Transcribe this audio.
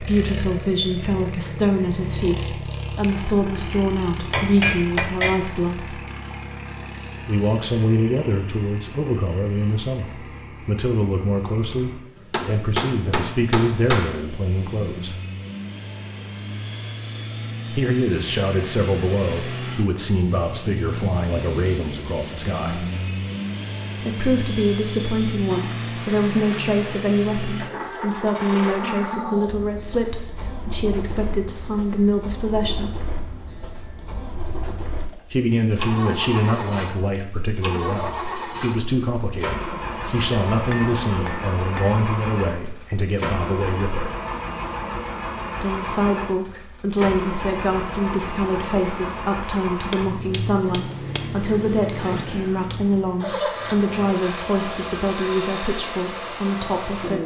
Beautiful vision fell like a stone at his feet, and the sword was drawn out, reeking with her lifeblood. We walked some way together towards Overcall early in the summer. Matilda looked more closely and perceived that the speaker was Derrida in plain clothes. "Here he is," shouted several below, who had seen Bob's figure flying like a raven's across the sky. It proved to be a disappointing one, for there was no trace of any weapon, and certainly no trace of the little red slips which he had expected to find in Milda's possession. He began to feel that she did not like life particularly well. It was too complicated. She saw nothing of the scene and was going to get away, and to get Bob away with her. On the sidewalk, and lay with their ghastly discoloured faces upturned to the mocking sunlight, until the dead cart came rattling along, and the drivers hoisted the body with their pitchforks on the top of their